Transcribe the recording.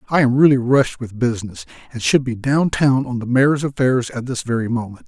I am really rushed with business and should be downtown on the mayor's affairs at this very moment.